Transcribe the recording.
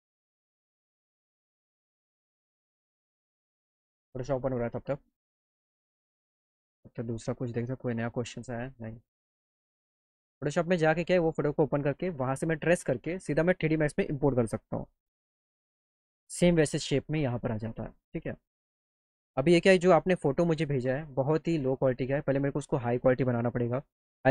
थोड़ा सा ओपन हो रहा है तब तक दूसरा कुछ देख सकते, कोई नया क्वेश्चन आया नहीं। फोटोशॉप में जाके क्या है वो फोटो को ओपन करके वहाँ से मैं ट्रेस करके सीधा मैं 3D मैक्स में इंपोर्ट कर सकता हूँ, सेम वैसे शेप में यहाँ पर आ जाता है। ठीक है, अभी ये क्या है जो आपने फ़ोटो मुझे भेजा है बहुत ही लो क्वालिटी का है, पहले मेरे को उसको हाई क्वालिटी बनाना पड़ेगा।